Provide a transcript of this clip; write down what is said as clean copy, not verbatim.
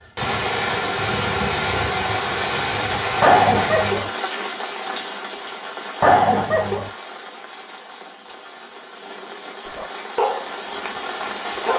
(no speech)